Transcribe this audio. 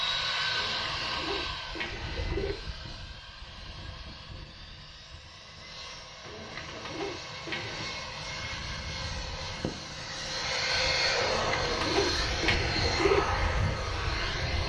(no speech)